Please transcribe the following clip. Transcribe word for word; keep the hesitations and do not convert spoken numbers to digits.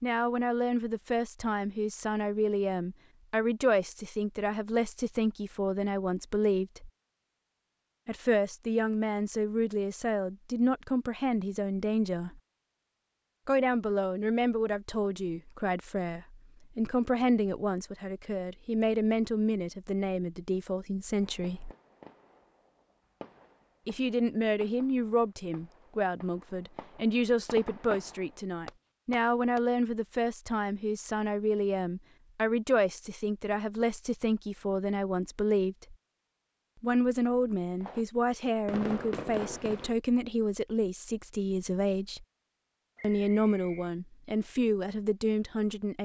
Now, when I learn for the first time whose son I really am, I rejoice to think that I have less to thank you for than I once believed." At first the young man so rudely assailed did not comprehend his own danger. "Go down below, and remember what I've told you," cried Frere, and comprehending at once what had occurred, he made a mental minute of the name of the defaulting sentry. "If you didn't murder him, you robbed him," growled Mogford, "and you shall sleep at Bow Street to-night. Now, when I learn for the first time whose son I really am, I rejoice to think that I have less to thank you for than I once believed." One was an old man, whose white hair and wrinkled face gave token that he was at least sixty years of age. Only a nominal one, and few out of the doomed hundred and